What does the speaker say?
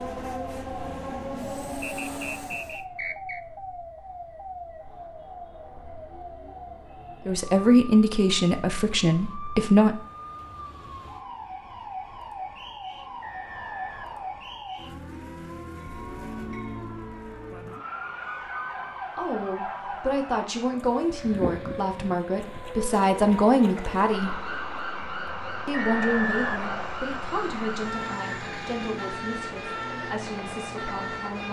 There was every indication of friction, if not... Oh, but I thought you weren't going to New York, laughed Margaret. Besides, I'm going with Patty. They wondering vaguely, but it caught her gentle eye, gentle voice mistress, as she insisted upon calling